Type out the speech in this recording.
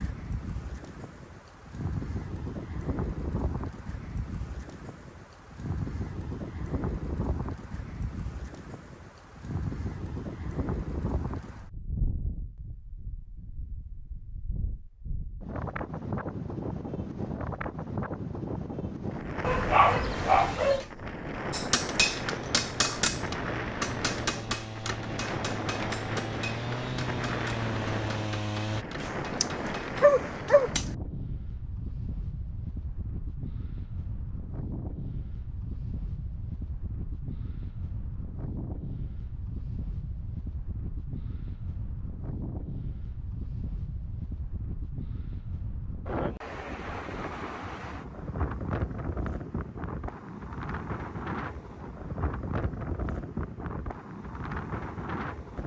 (no speech)